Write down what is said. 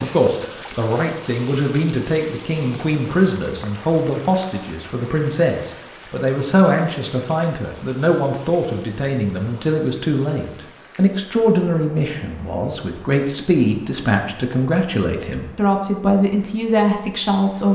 Of course, the right thing would have been to take the king and queen prisoners and hold them hostages for the princess, but they were so anxious to find her that no one thought of detaining them until it was too late. An extraordinary mission was, with great speed, dispatched to congratulate him. Interrupted by the enthusiastic shouts of